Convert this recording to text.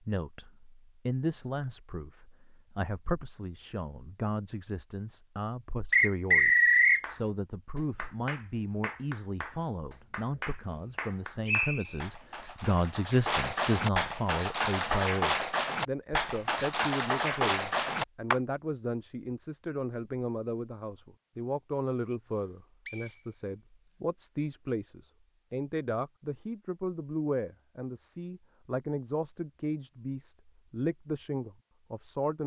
Note: in this last proof, I have purposely shown God's existence a posteriori, so that the proof might be more easily followed, not because, from the same premises, God's existence does not follow a priori. Then Esther said she would make up her room, and when that was done, she insisted on helping her mother with the housework. They walked on a little further, and Esther said, "What's these places? Ain't they dark?" The heat rippled the blue air, and the sea, like an exhausted caged beast, licked the shingle of salt and